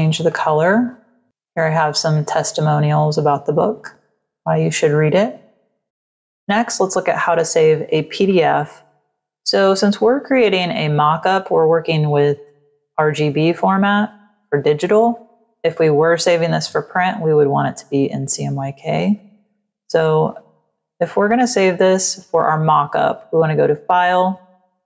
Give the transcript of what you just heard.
change the color. Here I have some testimonials about the book, why you should read it. Next, let's look at how to save a PDF. So since we're creating a mock-up, we're working with RGB format for digital. If we were saving this for print, we would want it to be in CMYK. So if we're going to save this for our mock-up, we want to go to File,